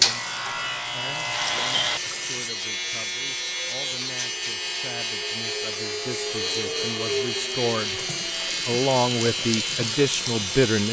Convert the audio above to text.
And when it sort of recovers, all the natural savageness of his disposition was restored, along with the additional bitterness